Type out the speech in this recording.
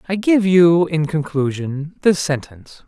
I give you, in conclusion, this sentence.